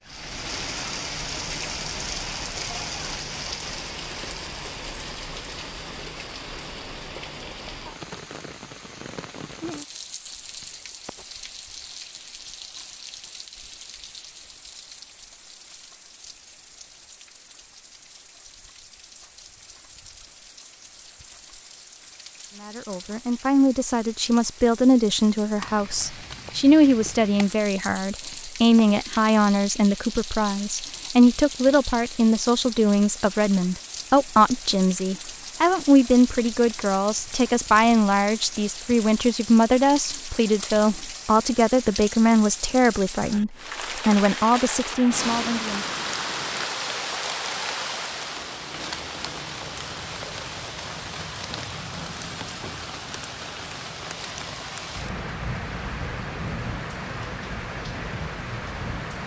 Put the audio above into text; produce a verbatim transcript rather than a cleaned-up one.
matter over and finally decided she must build an addition to her house. She knew he was studying very hard, aiming at high honors and the Cooper Prize, and he took little part in the social doings of Redmond. "Oh, Aunt Jimsy, haven't we been pretty good girls, take us by and large, these three winters you've mothered us?" pleaded Phil. Altogether the baker man was terribly frightened, and when all the sixteen small Indians